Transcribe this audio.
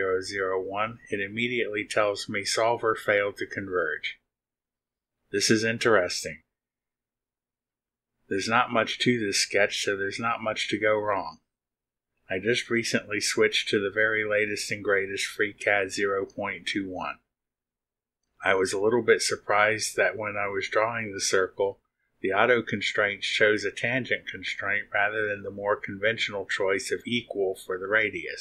001, it immediately tells me solver failed to converge. This is interesting. There's not much to this sketch, so there's not much to go wrong. I just recently switched to the very latest and greatest FreeCAD 0.21. I was a little bit surprised that when I was drawing the circle, the auto constraint chose a tangent constraint rather than the more conventional choice of equal for the radius.